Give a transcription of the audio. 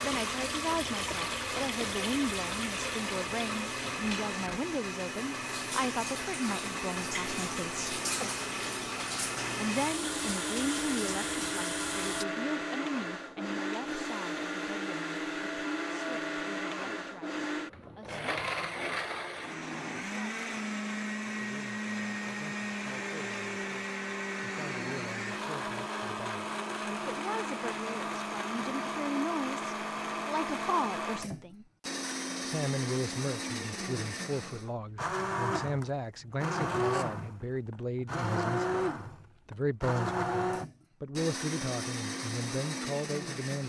Then I tried to rouse myself, but I heard the wind blowing and a sprinkle of rain, and as my window was open, I thought the curtain might have blown past my face. And then, in the gleam of the electric light, it was revealed underneath and on the left side of the bedroom, a tiny slit through the white dress. If it was a burglar that was flying, you didn't hear any noise. Like a fall or something. Sam and Willis Murch had been splitting 4-foot logs when Sam's axe, glancing from the log, had buried the blade in his kneecap. The very bones were cut. But Willis did the talking, and when Ben called out to demand